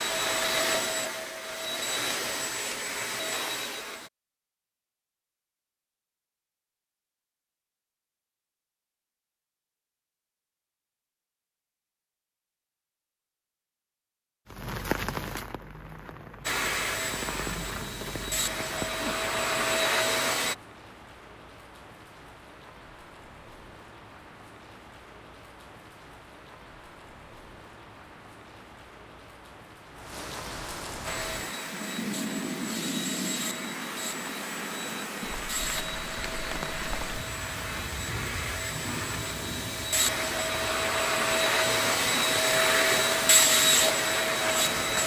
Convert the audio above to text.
(no speech)